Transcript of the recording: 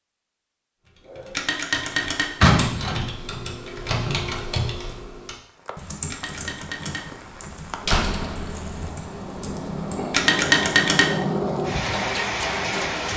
(no speech)